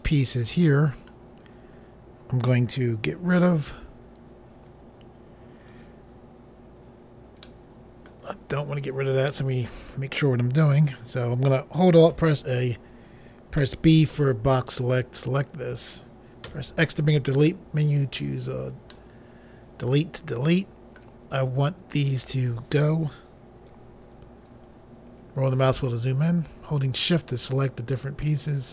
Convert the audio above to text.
pieces here. I'm going to get rid of. I don't want to get rid of that, so let me make sure what I'm doing. So I'm going to hold Alt, press A, press B for box select, select this. Press X to bring up the delete menu, choose delete to delete. I want these to go. Roll the mouse wheel to zoom in. Holding Shift to select the different pieces.